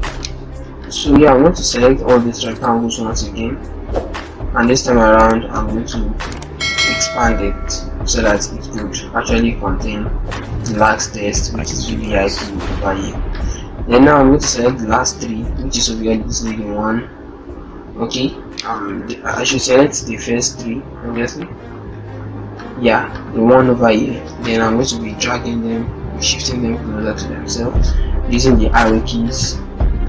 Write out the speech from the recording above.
So yeah, I'm going to select all these rectangles once again, and this time around I'm going to expand it so that it could actually contain the last text, which is VVIP over here. Then now I'm going to select the last three, which is over here, this leading one. Okay, I should select the first three, obviously. Yeah, the one over here. Then I'm going to be dragging them, shifting them closer to themselves using the arrow keys